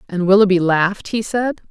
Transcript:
And Willoughby laughed, he said.